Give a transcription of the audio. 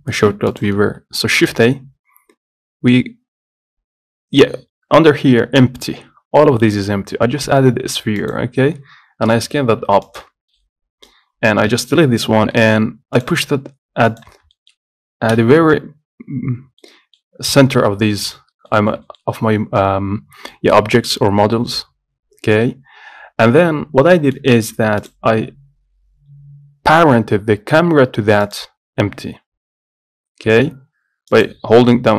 my shortcut viewer. So Shift A, under here, empty. All of this is empty. I just added a sphere, okay? And I scale that up. And I just delete this one, and I push that at the very center of these of my objects or models, okay? And then what I did is that I parented the camera to that empty, okay, by holding down